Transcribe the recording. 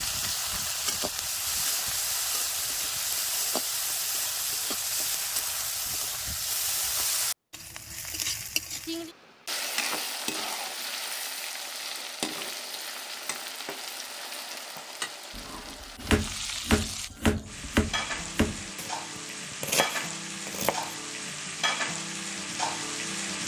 (no speech)